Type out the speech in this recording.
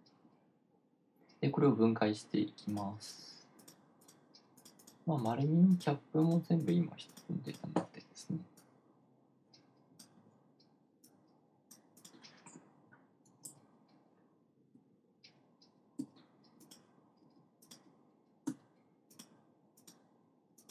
で、これを分解していきます。丸みのキャップも全部今一つのデータになってですね。